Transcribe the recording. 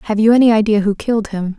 Have you any idea who killed him?